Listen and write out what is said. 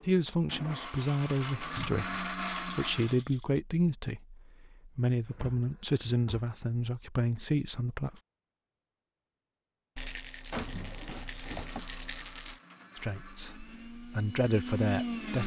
Whose function was to preside over history, which she did with great dignity, many of the prominent citizens of Athens occupying seats on the platform. And dreaded for their